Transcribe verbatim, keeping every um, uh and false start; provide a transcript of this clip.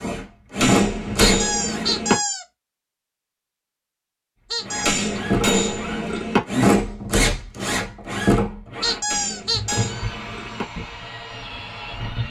(no speech)